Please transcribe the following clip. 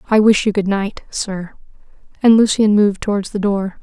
"I wish you good night, sir." And Lucien moved towards the door.